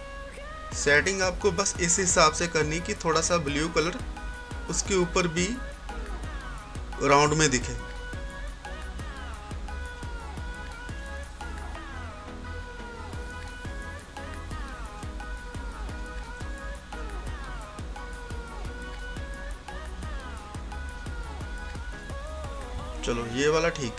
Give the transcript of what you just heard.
Setting आपको बस इस हिसाब से करनी कि थोड़ा सा ब्लू कलर उसके ऊपर भी राउंड में दिखे। चलो ये वाला ठीक